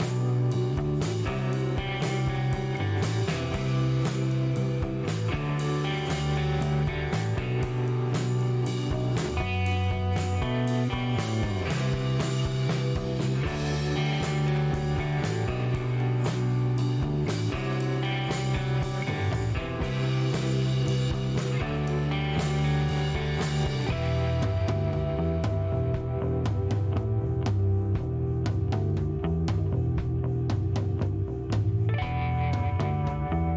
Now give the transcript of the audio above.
(no speech)